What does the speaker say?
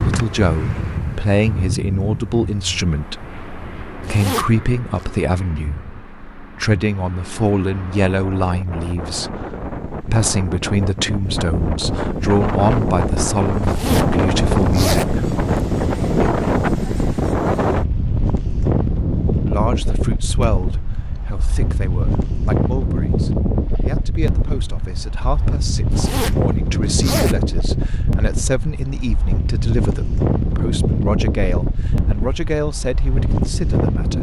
Little Joe, playing his inaudible instrument, came creeping up the avenue, treading on the fallen yellow lime leaves, passing between the tombstones, drawn on by the solemn, beautiful music. Large the fruit swelled, how thick they were, like mulberries. He had to be at the post office at 6:30 in the morning to receive the letters, and at 7 in the evening to deliver them. Postman Roger Gale, and Roger Gale said he would consider the matter